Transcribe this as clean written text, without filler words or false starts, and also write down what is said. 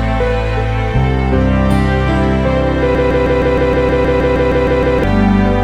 (no speech)